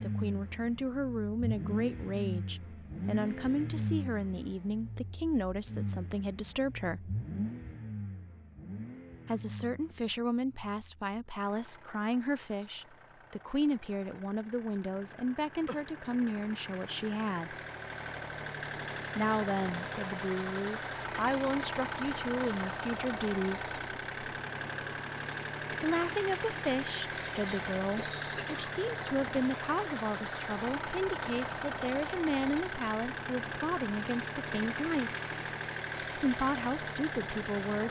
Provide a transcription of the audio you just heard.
The queen returned to her room in a great rage, and on coming to see her in the evening, the king noticed that something had disturbed her. As a certain fisherwoman passed by a palace crying her fish, the queen appeared at one of the windows and beckoned her to come near and show what she had. "Now then," said the Boolooroo, "I will instruct you two in your future duties." "The laughing of the fish," said the girl, "which seems to have been the cause of all this trouble, indicates that there is a man in the palace who is plotting against the king's life." And thought how stupid people were